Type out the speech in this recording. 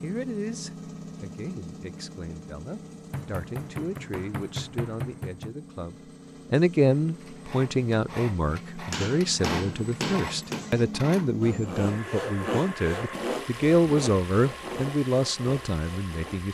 "Here it is again," exclaimed Bella, darting to a tree which stood on the edge of the clump, and again pointing out a mark very similar to the first. By the time that we had done what we wanted, the gale was over, and we lost no time in making a